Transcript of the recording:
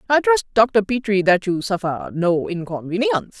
I trust Dr. Petrie that you suffer no inconvenience.